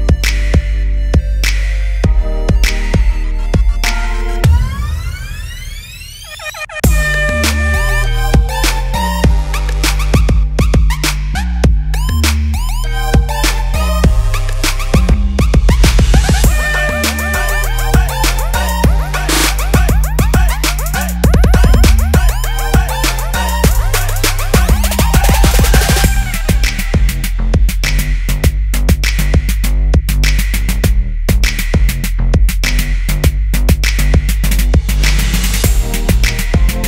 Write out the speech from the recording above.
(no speech)